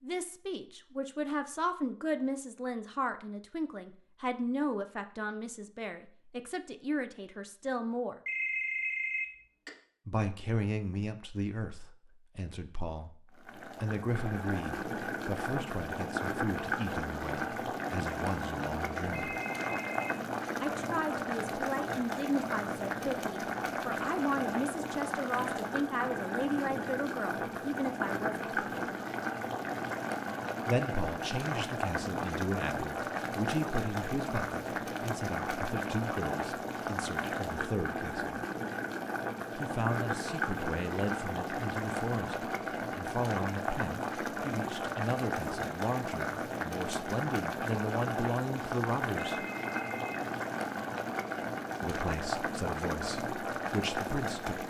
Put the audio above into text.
This speech, which would have softened good Mrs. Lynde's heart in a twinkling, had no effect on Mrs. Barry, except to irritate her still more. "By carrying me up to the earth," answered Paul, and the Griffin agreed, but first went to get some food to eat on the way, as it was a long journey. I tried to be as polite and dignified as I could be, for I wanted Mrs. Chester Ross to think I was a ladylike little girl, even if I wasn't. Then Paul changed the castle into an apple, which he put into his pocket, and set out with the 2 girls in search of the 3rd castle. He found that a secret way led from it into the forest, and following the path, he reached another castle larger and more splendid than the one belonging to the robbers. "The place," said a voice, which the prince took